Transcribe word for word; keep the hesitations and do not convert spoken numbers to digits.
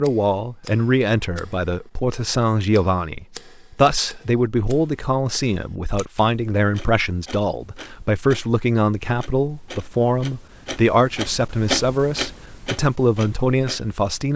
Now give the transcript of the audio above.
the wall and re-enter by the Porta San Giovanni. Thus they would behold the Colosseum without finding their impressions dulled, by first looking on the Capitol, the Forum, the Arch of Septimus Severus, the Temple of Antonius and Faustina,